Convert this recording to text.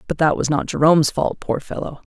But that was not Jerome's fault, poor fellow.